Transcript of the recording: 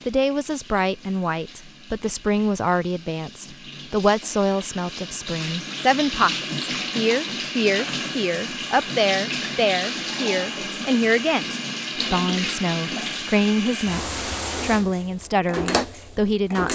The day was as bright and white, but the spring was already advanced. The wet soil smelt of spring. 7 pockets. Here, here, here, up there, here, and here again. Thawing snow, craning his neck, trembling and stuttering, though he did not